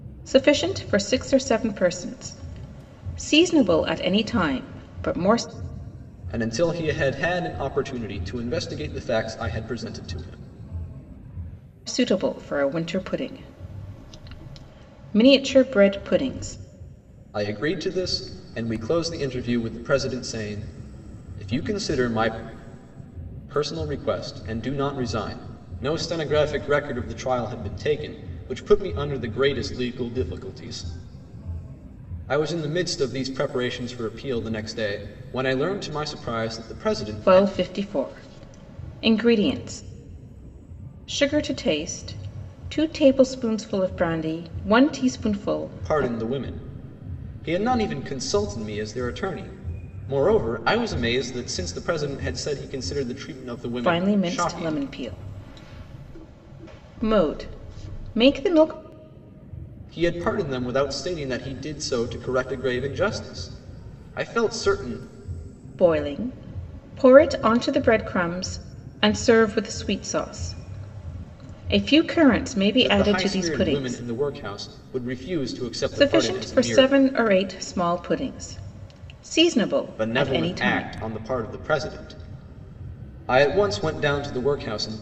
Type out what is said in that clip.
Sufficient for 6 or 7 persons. Seasonable at any time, but more. And until he had had an opportunity to investigate the facts I had presented to him. Suitable for a winter pudding. Miniature bread puddings. I agreed to this, and we closed the interview with the president saying, "If you consider my personal request and do not resign." No stenographic record of the trial had been taken, which put me under the greatest legal difficulties. I was in the midst of these preparations for appeal the next day, when I learned to my surprise that the president... 1254. Ingredients. Sugar to taste, 2 tablespoonsful of brandy, 1 teaspoonful... Pardon the women. He had not even consulted me as their attorney. Moreover, I was amazed that since the president had said he considered the treatment of the women finely minced shocking. Lemon peel. Mode. Make the milk... He had pardoned them without stating that he did so to correct a grave injustice. I felt certain... Boiling. Pour it onto the breadcrumbs and serve with a sweet sauce. A few currants may be added to these puddings. Women in the workhouse would refuse to accept the sufficient for 7 or 8 small puddings. Seasonable at any time. Act on the part of the president. I at once went down to the workhouse and